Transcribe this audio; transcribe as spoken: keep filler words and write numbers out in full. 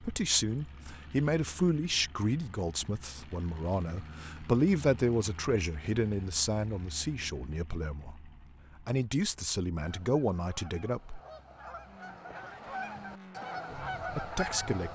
Pretty soon, he made a foolish, greedy goldsmith, one Morano, believe that there was a treasure hidden in the sand on the seashore near Palermo, and induced the silly man to go one night to dig it up. A tax collector